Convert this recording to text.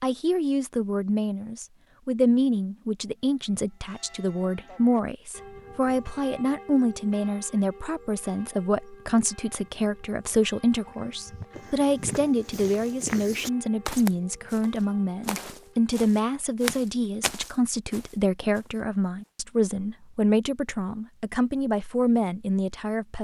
I here use the word manners with the meaning which the ancients attached to the word mores, for I apply it not only to manners in their proper sense of what constitutes a character of social intercourse, but I extend it to the various notions and opinions current among men, and to the mass of those ideas which constitute their character of mind. Risen, when Major Bertrand, accompanied by 4 men in the attire of peasants,